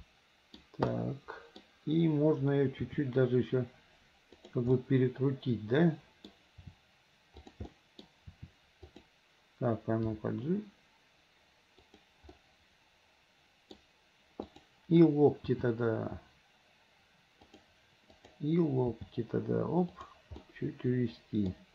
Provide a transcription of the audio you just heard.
Так. И можно ее чуть-чуть даже еще как бы перекрутить, да? Так, а ну поджи. И локти тогда. Оп, чуть увести.